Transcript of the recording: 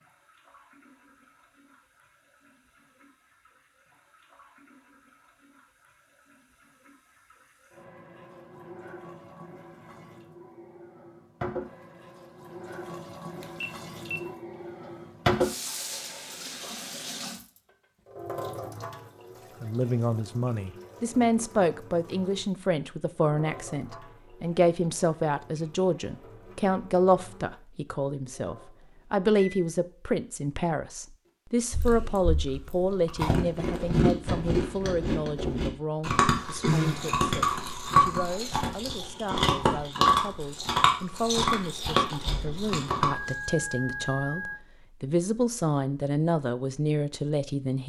Living on his money. This man spoke both English and French with a foreign accent, and gave himself out as a Georgian. Count Galofta, he called himself. I believe he was a prince in Paris. This for apology, poor Letty, never having had from him fuller acknowledgement of wrong, was fain to accept. She rose, a little startled rather than troubled, and followed her mistress into her room, heart detesting the child, the visible sign that another was nearer to Letty than he.